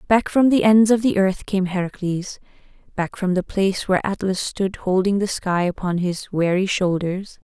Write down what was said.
Back from the ends of the earth came Heracles, back from the place where Atlas stood holding the sky upon his weary shoulders.